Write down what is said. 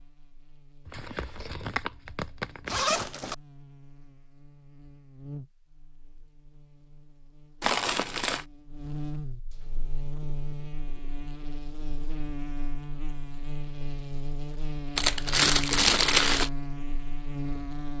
(no speech)